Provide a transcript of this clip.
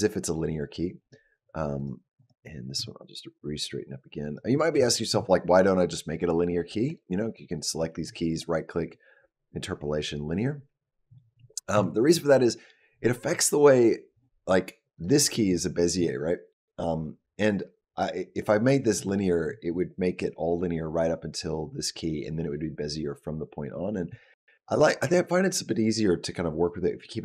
if it's a linear key. And this one I'll just re-straighten up again. You might be asking yourself, like, why don't I just make it a linear key? You know, you can select these keys, right-click, interpolation, linear. The reason for that is it affects the way, like, this key is a Bezier, right? And if I made this linear, it would make it all linear right up until this key, and then it would be Bezier from the point on. And I find it's a bit easier to kind of work with it if you keep